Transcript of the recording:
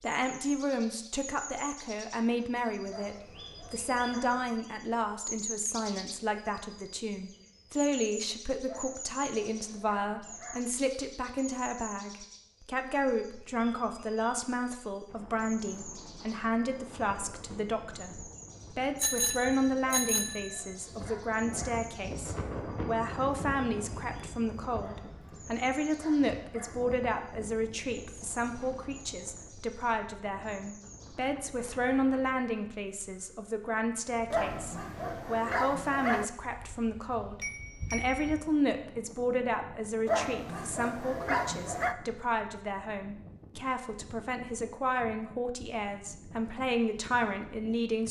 The empty rooms took up the echo and made merry with it, the sound dying at last into a silence like that of the tune. Slowly she put the cork tightly into the vial and slipped it back into her bag. Khepgaruk drank off the last mouthful of brandy and handed the flask to the doctor. Beds were thrown on the landing places of the grand staircase, where whole families crept from the cold, and every little nook is boarded up as a retreat for some poor creatures deprived of their home. Beds were thrown on the landing places of the grand staircase, where whole families crept from the cold, and every little nook is boarded up as a retreat for some poor creatures deprived of their home, careful to prevent his acquiring haughty airs and playing the tyrant in leading